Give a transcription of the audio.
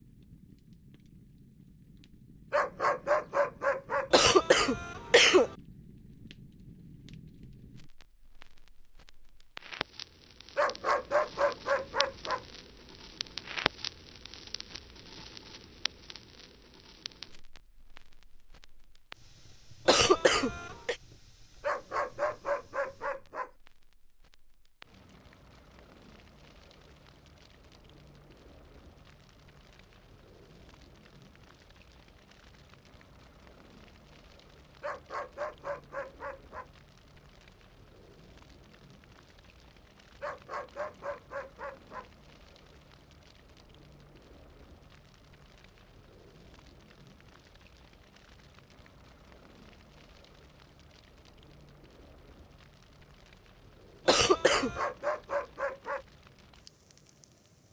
(no speech)